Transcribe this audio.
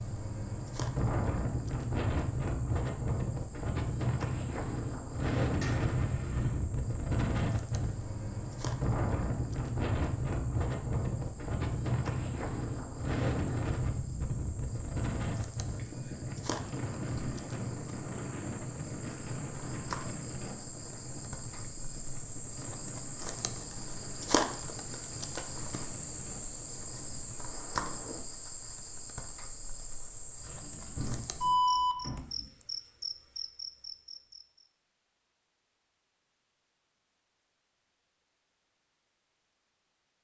(no speech)